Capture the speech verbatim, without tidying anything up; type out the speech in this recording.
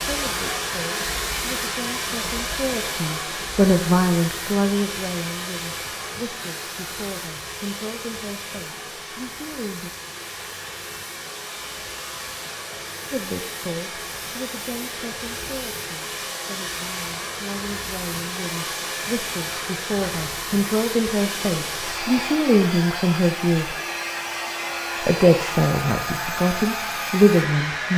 When a violent flurry of rain and wind whistled before her and brought in her face, revealed the big thought was again setting forth. When a violent flurry of rain and wind whistled before her and brought in her face, revealing him from her view. A dead soul might be forgotten, living one